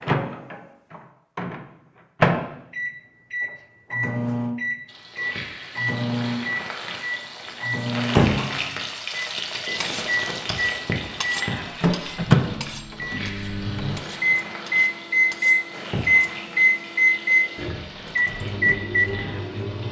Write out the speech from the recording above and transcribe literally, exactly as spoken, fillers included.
(no speech)